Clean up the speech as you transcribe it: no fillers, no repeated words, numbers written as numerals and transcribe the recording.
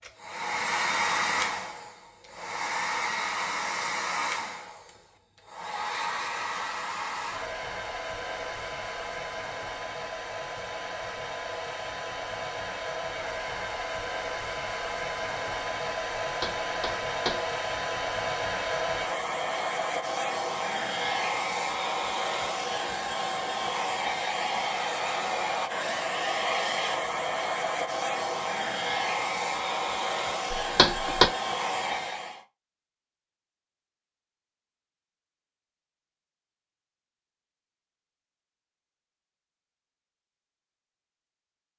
(no speech)